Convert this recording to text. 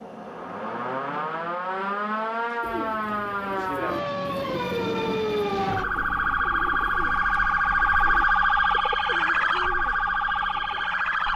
(no speech)